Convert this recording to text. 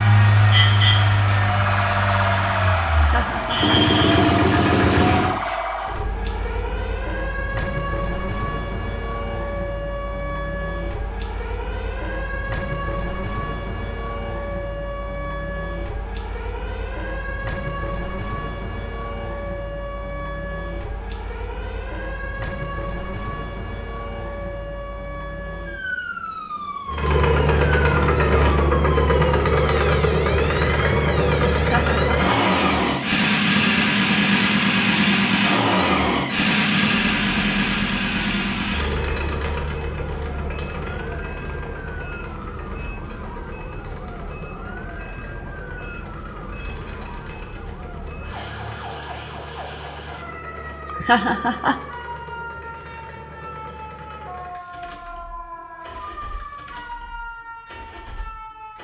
(no speech)